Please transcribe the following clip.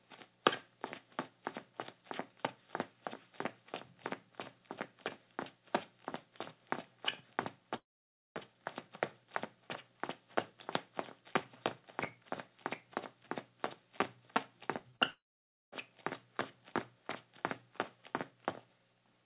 (no speech)